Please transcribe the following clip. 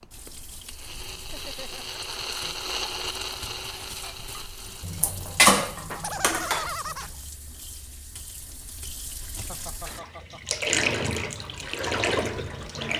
(no speech)